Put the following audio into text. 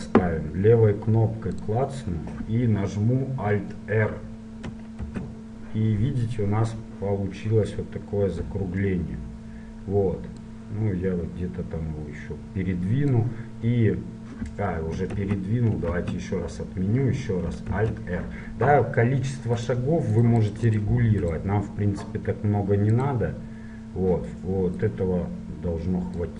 ставим. Левой кнопкой клацну и нажму Alt-R. И видите, у нас получилось вот такое закругление. Вот. Ну, я вот где-то там его еще передвину. И уже передвинул. Давайте еще раз отменю, еще раз Alt-R. Да, количество шагов вы можете регулировать. Нам, в принципе, так много не надо. Вот этого должно хватить.